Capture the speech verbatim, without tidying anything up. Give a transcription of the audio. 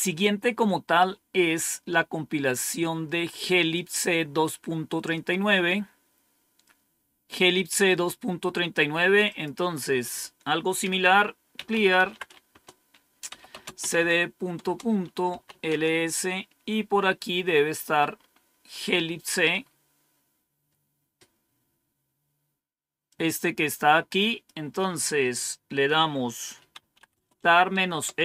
siguiente como tal es la compilación de glibc dos punto treinta y nueve. glibc dos punto treinta y nueve, entonces algo similar, clear cd punto punto ls y por aquí debe estar glibc, este que está aquí. Entonces le damos tar menos